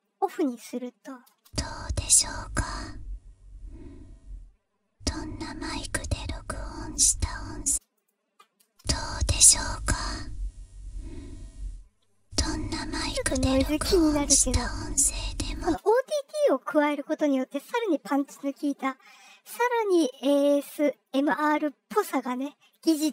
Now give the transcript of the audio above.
オフにすると。どうでしょうか。どんなマイクで録音した音声。どうでしょうか。どんなマイクで録音した音声でも。OTT を加えることによってさらにパンチの効いた、さらに ASMR っぽさがね、技術